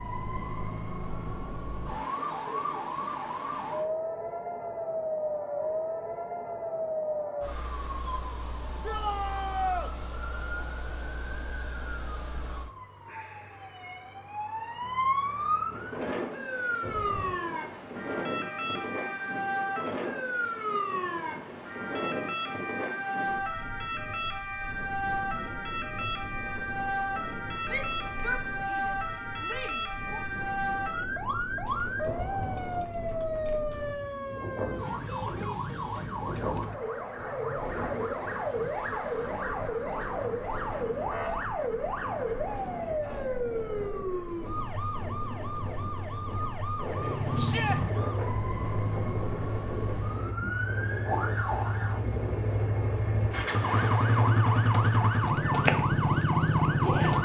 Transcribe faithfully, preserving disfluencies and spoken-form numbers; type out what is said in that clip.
(no speech)